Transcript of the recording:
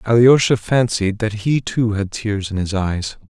Alyosha fancied that he too had tears in his eyes.